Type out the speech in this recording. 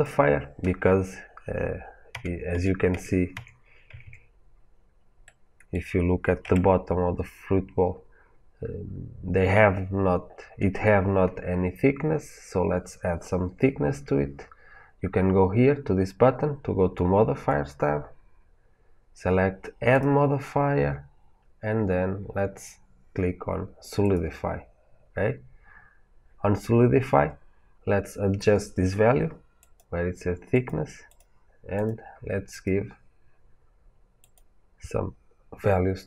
the fire, because as you can see, if you look at the bottom of the fruit bowl, it have not any thickness. So let's add some thickness to it. You can go here to this button to go to Modifiers tab, select Add Modifier, and then let's click on Solidify. Okay, on Solidify, let's adjust this value where it says thickness, and let's give some values